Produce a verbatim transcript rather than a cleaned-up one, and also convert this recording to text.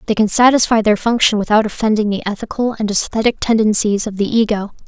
they can satisfy their function without offending the ethical and aesthetic tendencies of the ego.